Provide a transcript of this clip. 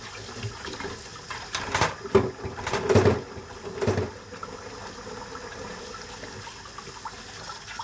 (no speech)